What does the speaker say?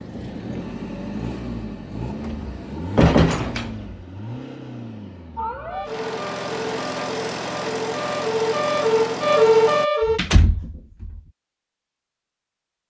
(no speech)